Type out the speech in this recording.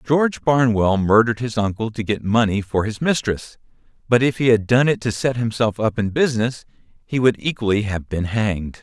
George Barnwell murdered his uncle to get money for his mistress, but if he had done it to set himself up in business, he would equally have been hanged.